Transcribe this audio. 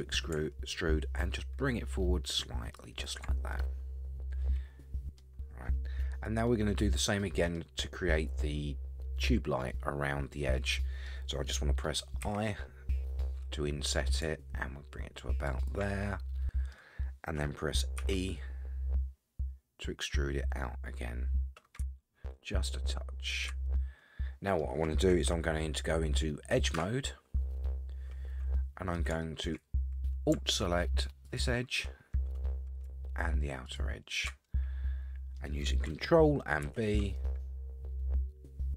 extrude and just bring it forward slightly, just like that. Right, and now we're going to do the same again to create the tube light around the edge. So I just want to press I to inset it, and we'll bring it to about there, and then press E to extrude it out again, just a touch. Now what I want to do is I'm going to go into edge mode, and I'm going to alt select this edge and the outer edge, and using Control and B